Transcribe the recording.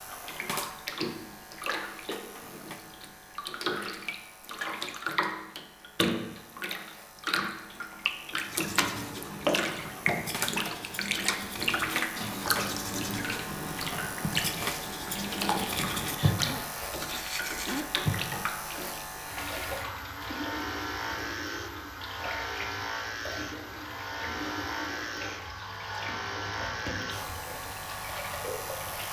(no speech)